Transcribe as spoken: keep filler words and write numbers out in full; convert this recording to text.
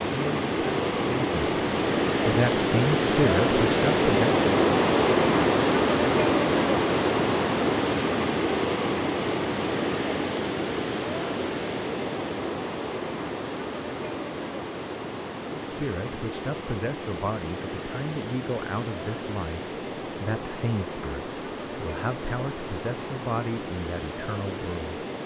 That same spirit which hath possessed us. Spirit which doth possess your bodies at the time that ye go out of this life, that same spirit will have power to possess your body in that eternal world.